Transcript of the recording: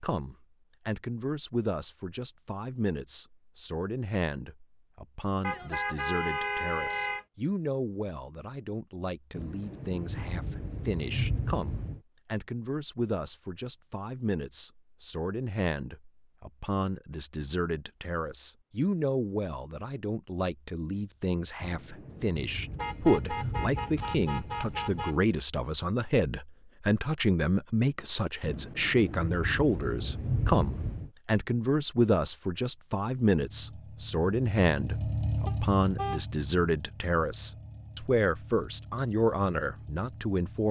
Come and converse with us for just 5 minutes, sword in hand, upon this deserted terrace. You know well that I don't like to leave things half-finished. Come and converse with us for just 5 minutes, sword in hand, upon this deserted terrace. You know well that I don't like to leave things half-finished. Would, like the king, touch the greatest of us on the head, and touching them make such heads shake on their shoulders. Come and converse with us for just 5 minutes, sword in hand, upon this deserted terrace. Swear first on your honor not to inform